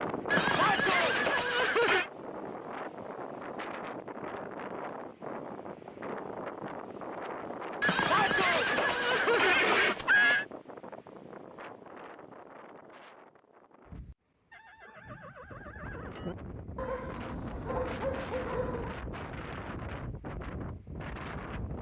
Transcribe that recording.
(no speech)